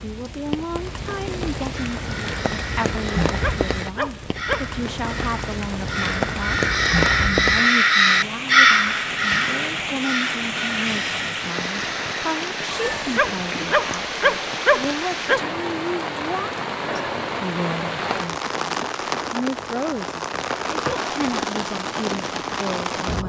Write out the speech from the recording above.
We will be a long time in getting to you if ever you succeed at all. But you shall have the line of my heart, and then you can ride on an old woman drinking milk beside, calling sheep behind your palfrey. What do you want?" he roared out fiercely, and his rose eyes, as if he cannot leave off beating for boys and